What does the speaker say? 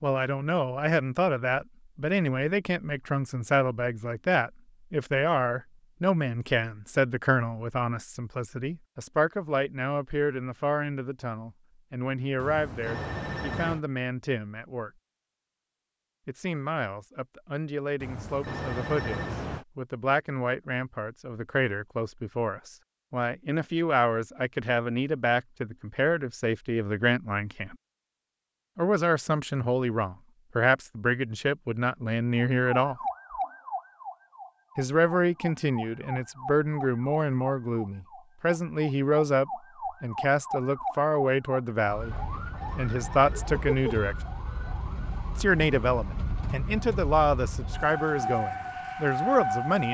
Well, I don't know. I hadn't thought of that. But anyway, they can't make trunks and saddlebags like that. If they are, no man can, said the colonel with honest simplicity. A spark of light now appeared in the far end of the tunnel, and when he arrived there, he found the man Tim at work. It seemed miles up the undulating slopes of the foothills, with the black and white ramparts of the crater close before us. Why, in a few hours I could have Anita back to the comparative safety of the Grantline camp. Or was our assumption wholly wrong? Perhaps the brigand ship would not land near here at all. His reverie continued, and its burden grew more and more gloomy. Presently he rose up and cast a look far away toward the valley, and his thoughts took a new direction. It's your native element, and into the law the subscriber is going. There's worlds of money